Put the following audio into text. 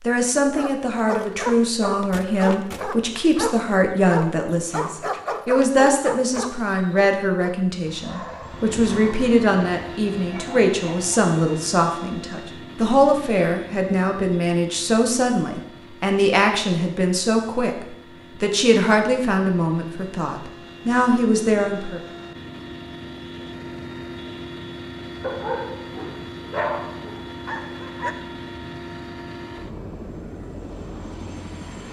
There is something at the heart of a true song or hymn which keeps the heart young that listens. It was thus that Mrs. Prime read her recantation, which was repeated on that evening to Rachel with some little softening touch. The whole affair had now been managed so suddenly, and the action had been so quick, that she had hardly found a moment for thought. Now he was there on purpose.